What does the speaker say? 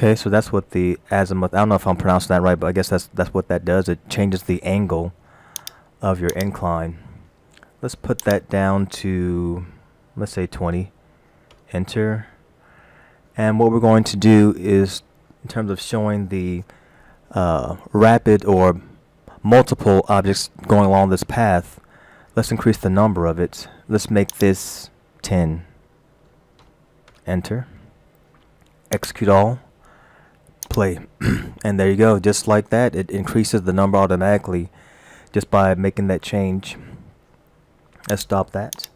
Okay, so that's what the azimuth, I don't know if I'm pronouncing that right, but I guess that's what that does. It changes the angle of your incline. Let's put that down to, let's say 20. Enter. And what we're going to do is, in terms of showing the rapid or multiple objects going along this path, let's increase the number of it. Let's make this 10. Enter. Execute all. Play. And there you go. Just like that, it increases the number automatically just by making that change. Let's stop that.